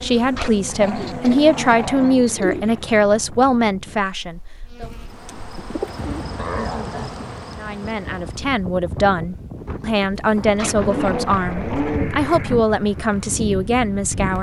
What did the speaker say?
She had pleased him, and he had tried to amuse her in a careless, well-meant fashion. 9 men out of 10 would have done. Hand on Dennis Oglethorpe's arm. "I hope you will let me come to see you again, Miss Gower."